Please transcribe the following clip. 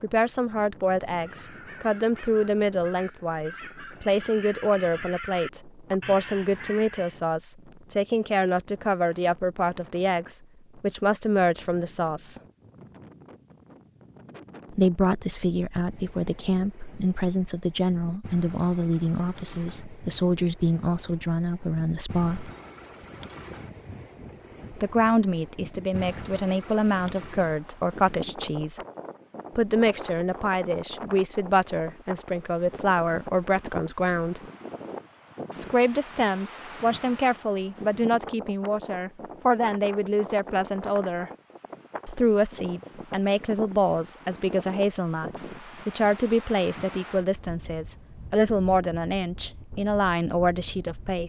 Prepare some hard-boiled eggs. Cut them through the middle lengthwise. Place in good order upon a plate, and pour some good tomato sauce, taking care not to cover the upper part of the eggs, which must emerge from the sauce. They brought this figure out before the camp, in presence of the general and of all the leading officers, the soldiers being also drawn up around the spot. The ground meat is to be mixed with an equal amount of curds or cottage cheese. Put the mixture in a pie dish, greased with butter, and sprinkled with flour or breadcrumbs ground. Scrape the stems, wash them carefully, but do not keep in water, for then they would lose their pleasant odor. Through a sieve, and make little balls as big as a hazelnut, which are to be placed at equal distances, a little more than an inch, in a line over the sheet of paste.